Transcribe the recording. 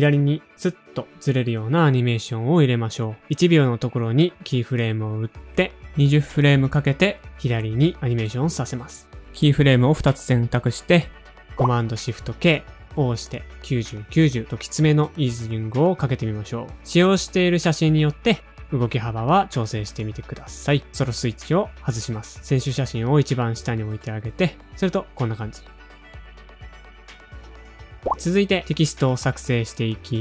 左にスッとずれるようなアニメーションを入れましょう。1秒のところにキーフレームを打って、20フレームかけて左にアニメーションさせます。キーフレームを2つ選択して、コマンドシフト K を押して90、90ときつめのイーズリングをかけてみましょう。使用している写真によって動き幅は調整してみてください。ソロスイッチを外します。選手写真を一番下に置いてあげて、するとこんな感じ。続いてテキストを作成していき